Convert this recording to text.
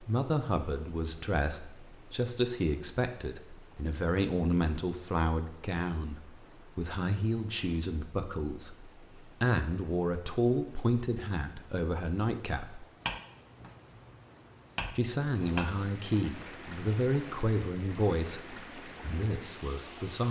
Mother Hubbard was dressed just as he expected, in a very ornamental flowered gown, with high-heeled shoes and buckles, and wore a tall pointed hat over her nightcap. She sang in a high key, with a very quavering voice, and this was the song.